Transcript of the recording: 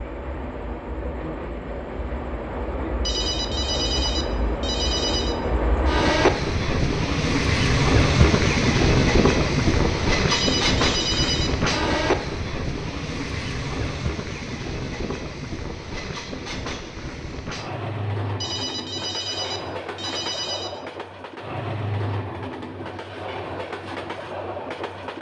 (no speech)